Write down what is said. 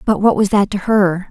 But what was that to her?